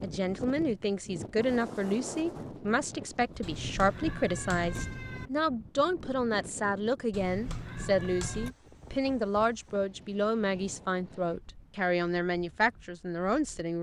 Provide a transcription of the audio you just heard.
A gentleman who thinks he's good enough for Lucy must expect to be sharply criticized. "Now don't put on that sad look again," said Lucy, pinning the large brooch below Maggie's fine throat. "Carry on their manufactures in their own sitting room."